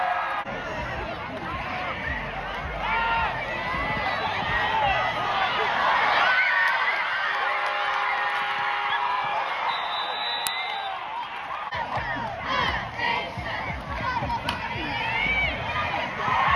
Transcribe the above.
(no speech)